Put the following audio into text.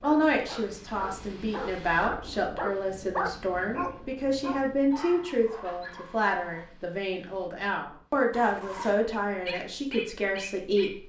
All night she was tossed and beaten about, shelterless in the storm, because she had been too truthful to flatter the vain old Owl. Poor Dove was so tired that she could scarcely eat.